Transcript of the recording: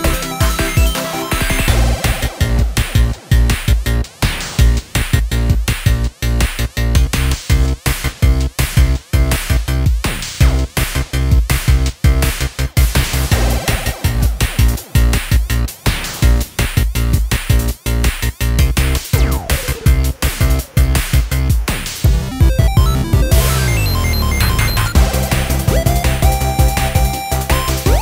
(no speech)